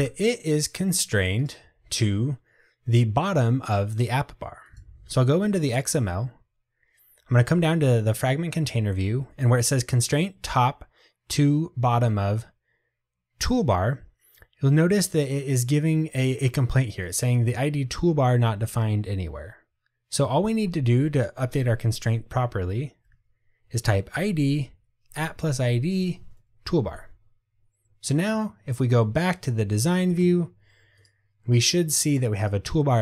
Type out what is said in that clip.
it is constrained to the bottom of the app bar. So I'll go into the XML. I'm going to come down to the fragment container view, and where it says constraint top to bottom of toolbar, you'll notice that it is giving a complaint here. It's saying the ID toolbar not defined anywhere. So all we need to do to update our constraint properly is type ID @+ID toolbar. So now if we go back to the design view, we should see that we have a toolbar